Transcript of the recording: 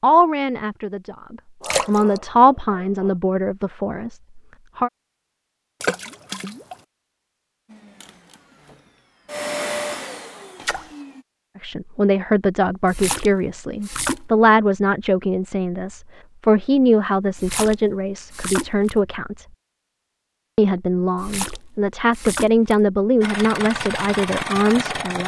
all ran after the dog among the tall pines on the border of the forest. When they heard the dog barking furiously. The lad was not joking in saying this, for he knew how this intelligent race could be turned to account. It had been long, and the task of getting down the balloon had not rested either their arms or legs.